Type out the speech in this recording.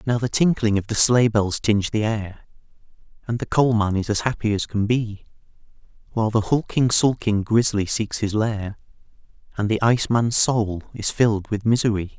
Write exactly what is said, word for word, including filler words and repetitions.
Now the tinkling of the sleigh bells tinge the air, and the coal man is as happy as can be, while the hulking sulking grizzly seeks his lair, and the iceman's soul is filled with misery.